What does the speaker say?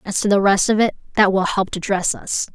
as to the rest of it that will help to dress us.